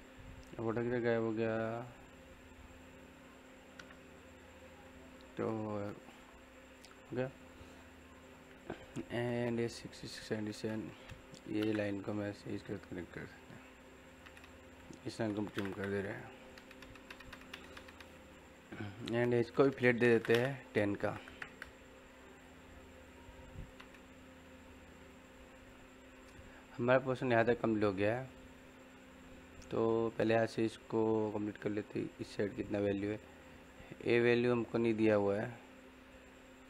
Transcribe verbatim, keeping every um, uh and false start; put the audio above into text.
Photo किधर गायब हो गया? तो हो गया एंड ये सिक्सटी सिक्स सेवेंटी सेवन ये लाइन को मैं इसके साथ कनेक्ट कर सकते हैं। इस लाइन को ट्रिम कर दे रहे हैं एंड इसको भी प्लेट दे देते हैं टेन का। हमारा पोर्शन यहाँ तक कम्प्लीट हो गया है, तो पहले यहाँ से इसको कंप्लीट कर लेते हैं। इस साइड कितना वैल्यू है, ए वैल्यू हमको नहीं दिया हुआ है,